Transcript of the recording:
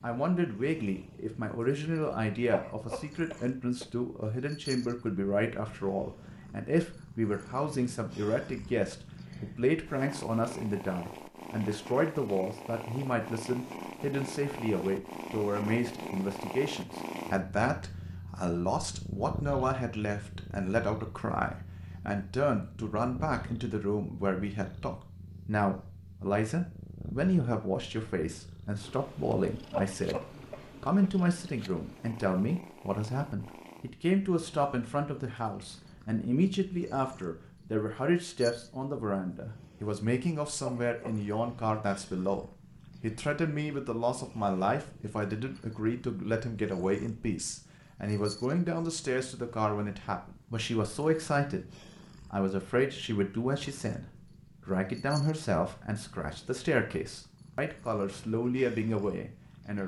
I wondered vaguely if my original idea of a secret entrance to a hidden chamber could be right after all, and if we were housing some erratic guest who played pranks on us in the dark and destroyed the walls that he might listen hidden safely away to our amazed investigations. At that, I lost what Noah had left and let out a cry and turned to run back into the room where we had talked. Now, Eliza, when you have washed your face and stopped bawling, I said, come into my sitting room and tell me what has happened. It came to a stop in front of the house, and immediately after, there were hurried steps on the veranda. He was making off somewhere in yon car that's below. He threatened me with the loss of my life if I didn't agree to let him get away in peace, and he was going down the stairs to the car when it happened. But she was so excited, I was afraid she would do as she said, drag it down herself and scratch the staircase. Bright color slowly ebbing away, and her